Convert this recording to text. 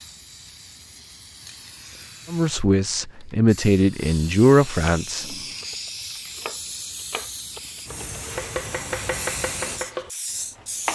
Summer Swiss, imitated in Jura, France.